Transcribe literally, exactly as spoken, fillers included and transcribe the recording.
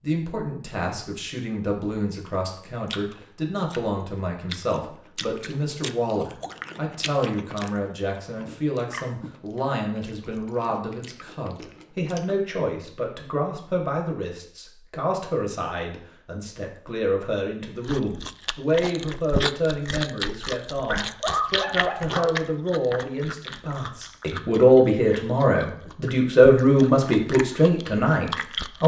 The important task of shooting doubloons across the counter did not belong to Mike himself, but to Mister Waller. I tell you, Comrade Jackson, I feel like some lion that has been robbed of its cub. He had no choice but to grasp her by the wrists, cast her aside, and step clear of her into the room. The wave of her returning memory swept on, swept up to her with a roar the instant past. It would all be here tomorrow. The Duke's own room must be put straight tonight.